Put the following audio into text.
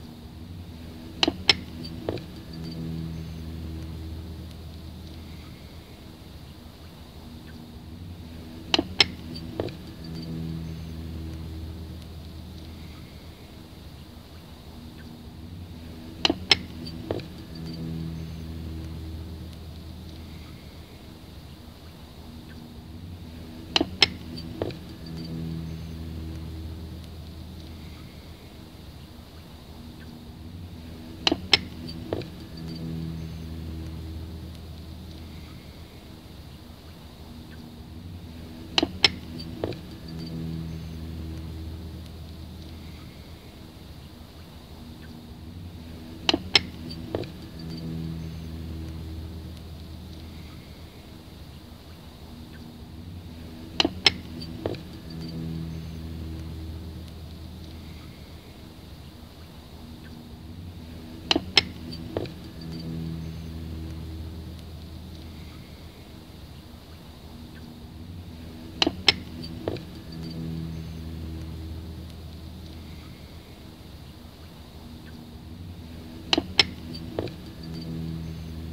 (no speech)